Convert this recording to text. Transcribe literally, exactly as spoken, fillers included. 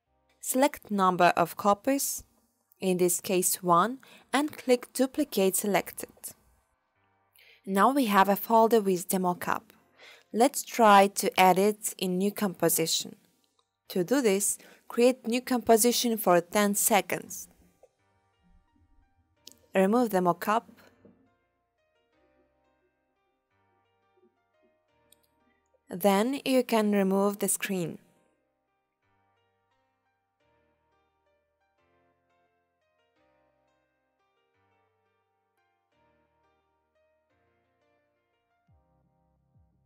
Select number of copies, in this case one, and click Duplicate Selected. Now we have a folder with DemoCup. Let's try to add it in New Composition. To do this, create New Composition for ten seconds. Remove the mockup. Then you can remove the screen.